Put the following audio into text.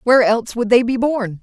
Where else would they be born?